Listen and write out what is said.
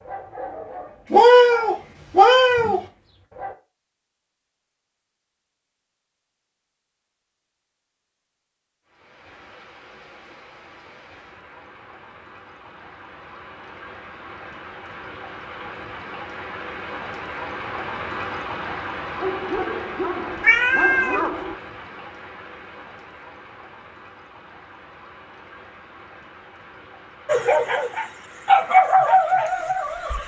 Wow! Wow!